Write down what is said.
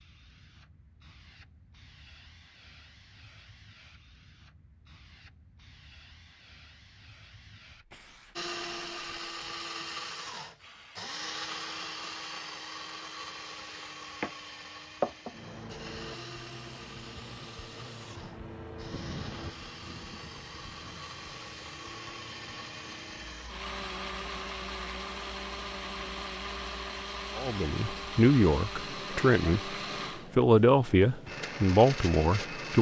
Albany, New York, Trenton, Philadelphia, and Baltimore